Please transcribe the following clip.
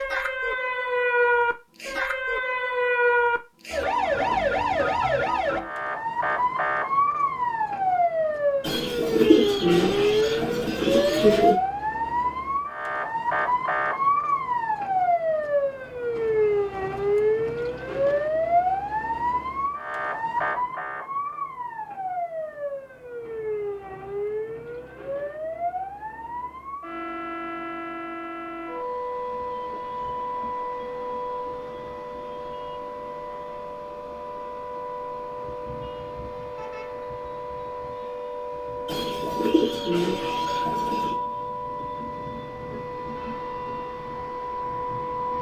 (no speech)